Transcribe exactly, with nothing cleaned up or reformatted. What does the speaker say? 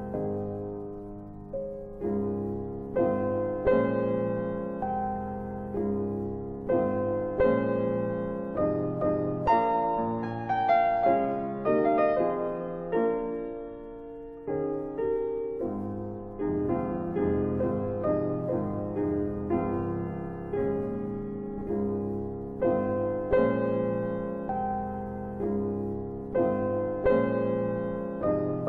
(no speech)